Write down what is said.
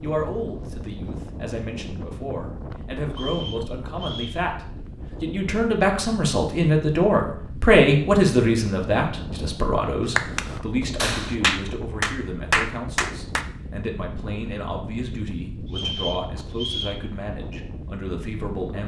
"You are old," said the youth, as I mentioned before, "and have grown most uncommonly fat. Yet you turned a back somersault in at the door. Pray, what is the reason of that?" Desperadoes. The least I could do was to overhear them at their counsels, and that my plain and obvious duty was to draw as close as I could manage, under the favorable